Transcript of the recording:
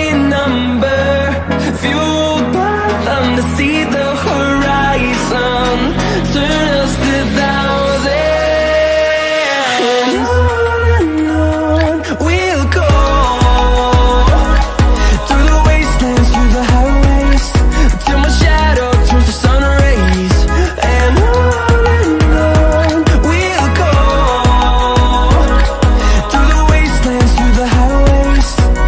number, fueled by them to see the horizon, turn us to thousands. And on we'll go, through the wastelands, through the highways, till my shadow turns to sun rays. And on we'll go, through the wastelands, through the highways.